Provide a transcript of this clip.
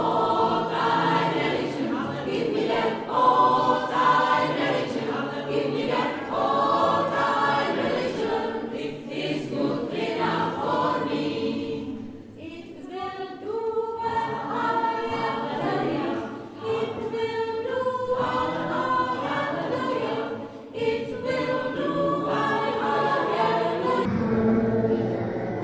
(no speech)